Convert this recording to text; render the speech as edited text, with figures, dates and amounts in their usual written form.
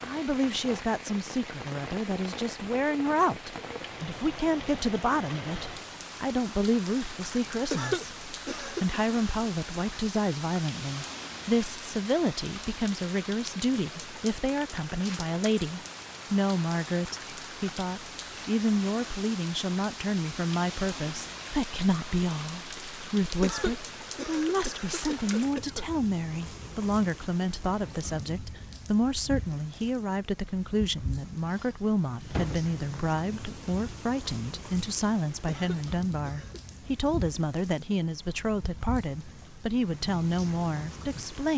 I believe she has got some secret or other that is just wearing her out. And if we can't get to the bottom of it, I don't believe Ruth will see Christmas. And Hiram Powlett wiped his eyes violently. This civility becomes a rigorous duty if they are accompanied by a lady. No, Margaret, he thought, even your pleading shall not turn me from my purpose. That cannot be all, Ruth whispered. There must be something more to tell, Mary. The longer Clement thought of the subject, the more certainly he arrived at the conclusion that Margaret Wilmot had been either bribed or frightened into silence by Henry Dunbar. He told his mother that he and his betrothed had parted, but he would tell no more, but explain